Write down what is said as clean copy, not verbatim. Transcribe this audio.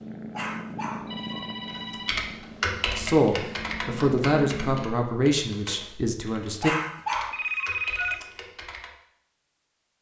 soul, and for the latter's proper operation, which is to understand